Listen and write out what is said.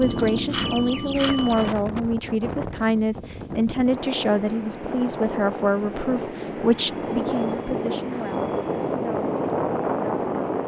was gracious only to Lady Morville, whom he treated with kindness intended to show that he was pleased with her for a reproof which became her position well, though it could not have